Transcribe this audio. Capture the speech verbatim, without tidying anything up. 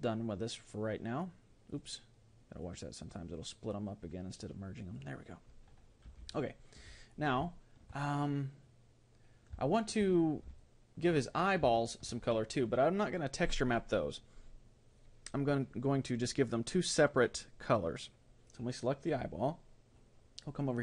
done with this for right now. Oops, gotta watch that. Sometimes it'll split them up again instead of merging them. There we go. Okay, now um, I want to give his eyeballs some color too, but I'm not going to texture map those. I'm going, going to just give them two separate colors. So let me select the eyeball. I'll come over